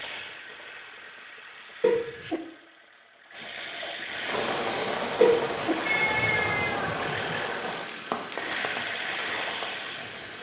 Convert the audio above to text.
(no speech)